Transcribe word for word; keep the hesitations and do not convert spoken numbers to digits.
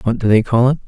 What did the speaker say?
what do they call it?